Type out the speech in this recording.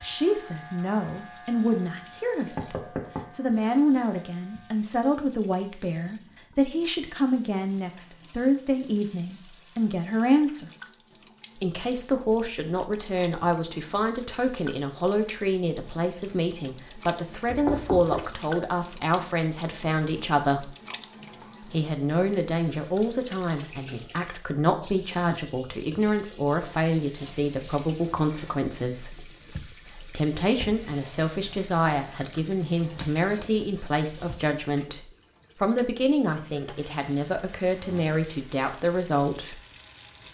She said no, and would not hear of it. So the man went out again and settled with the white bear that he should come again next Thursday evening and get her answer. In case the horse should not return, I was to find a token in a hollow tree near the place of meeting, but the thread in the forelock told us our friends had found each other. He had known the danger all the time, and his act could not be chargeable to ignorance or a failure to see the probable consequences. Temptation and a selfish desire had given him temerity in place of judgment. From the beginning, I think, it had never occurred to Mary to doubt the result.